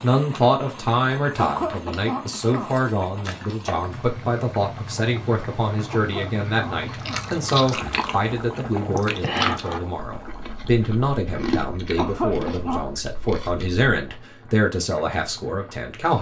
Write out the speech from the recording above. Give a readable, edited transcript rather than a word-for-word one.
None thought of time or tide till the night was so far gone that Little John put by the thought of setting forth upon his journey again that night, and so bided at the Blue Boar Inn until the morrow. Been to Nottingham Town the day before Little John set forth on his errand, there to sell a half score of tanned cowhides.